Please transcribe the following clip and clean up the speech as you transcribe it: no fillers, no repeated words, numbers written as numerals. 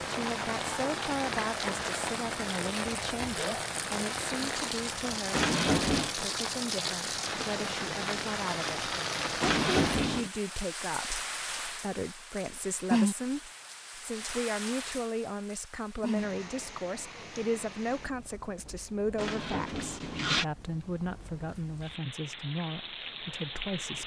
She had got so far about as to sit up in a windy chamber, and it seemed to be to her perfect indifferent whether she ever got out of it. "What fancy you do take up," uttered Francis Levison. "Since we are mutually on this complimentary discourse, it is of no consequence to smooth over facts." The captain, who had not forgotten the references to Mort, which had twice